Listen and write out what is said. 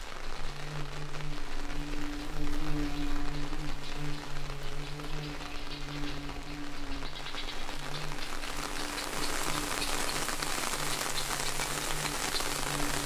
(no speech)